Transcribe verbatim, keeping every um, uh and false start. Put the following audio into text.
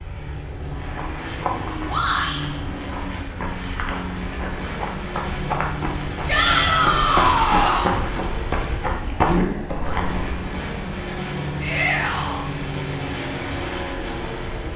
(no speech)